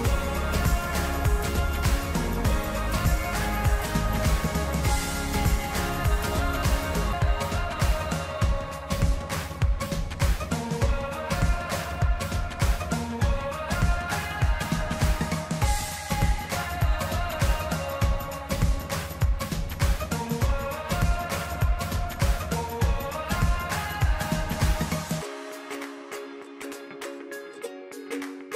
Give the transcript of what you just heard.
(no speech)